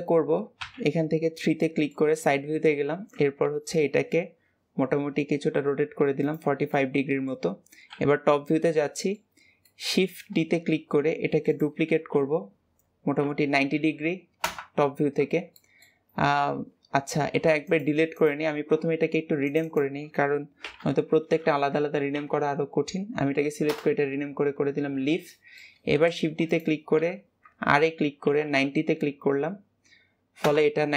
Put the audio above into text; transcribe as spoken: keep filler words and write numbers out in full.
করব এখান থেকে থ্রিতে ক্লিক করে সাইড ভিউতে গেলাম, এরপর হচ্ছে এটাকে মোটামুটি কিছুটা রোটেট করে দিলাম ফর্টি ফাইভ ডিগ্রির মতো। এবার টপ ভিউতে যাচ্ছি, শিফট ডিতে ক্লিক করে এটাকে ডুপ্লিকেট করব মোটামুটি নাইনটি ডিগ্রি টপ ভিউ থেকে। আচ্ছা, এটা একবার ডিলিট করে নিই। আমি প্রথমে এটাকে একটু রিনেম করে নিই, কারণ হয়তো প্রত্যেকটা আলাদা আলাদা রিনেম করা আরও কঠিন। আমি এটাকে সিলেক্ট করে এটা রিনেম করে করে দিলাম লিফ। এবার শিফট ডিতে ক্লিক করে আরে ক্লিক করে নাইনটিতে ক্লিক করলাম, ফলে এটা